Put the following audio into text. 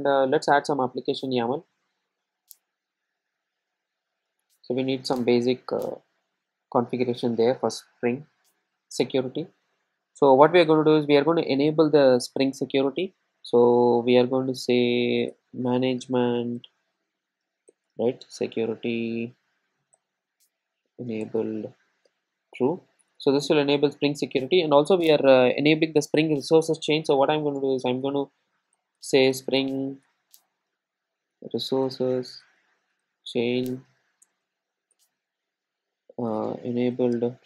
let's add some application YAML. So we need some basic configuration there for Spring security. So what we are going to do is we are going to enable the Spring security. So we are going to say management, right, security enabled true. So this will enable Spring security, and also we are enabling the Spring resources chain. So what I'm going to do is I'm going to say Spring resources chain enabled